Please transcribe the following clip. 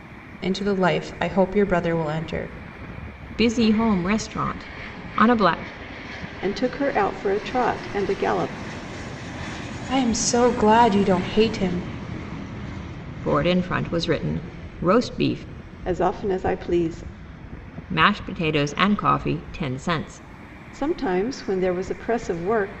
into the life I hope your brother will enter. Busy home restaurant. Anna Black. And took her out for a trot and a gallop. I am so glad you don't hate him. Board in front was written, roast beef. As often as I please. Mashed potatoes and coffee, 10 cents. Sometimes, when there was a press of work,